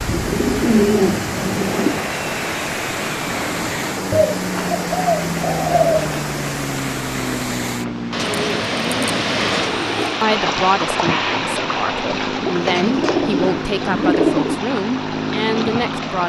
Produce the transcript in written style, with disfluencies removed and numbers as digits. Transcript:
Buy the broadest map in this car, and then he won't take up other folks' room, and the next broadest